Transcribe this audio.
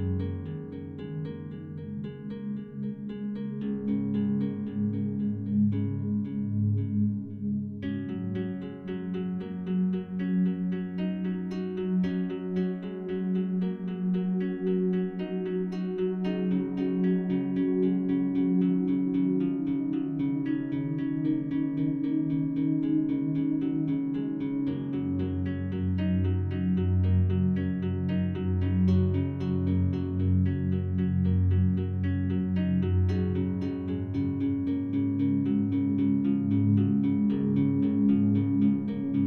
(no speech)